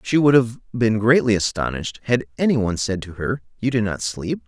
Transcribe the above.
She would have been greatly astonished had anyone said to her, "You did not sleep?"